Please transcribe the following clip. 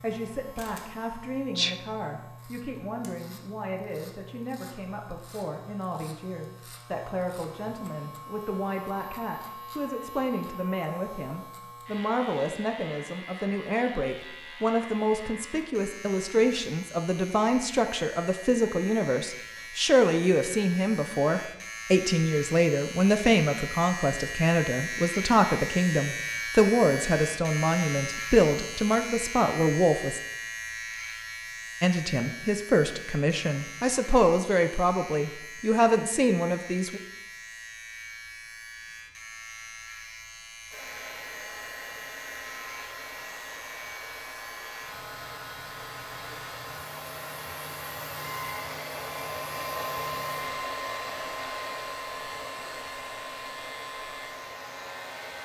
As you sit back, half dreaming in the car, you keep wondering why it is that you never came up before in all these years. That clerical gentleman with the wide black hat, who is explaining to the man with him the marvelous mechanism of the new air brake, one of the most conspicuous illustrations of the divine structure of the physical universe. Surely you have seen him before. 18 years later, when the fame of the conquest of Canada was the talk of the kingdom, the wards had a stone monument built to mark the spot where Wolfe was handed him his first commission. I suppose, very probably, you haven't seen one of these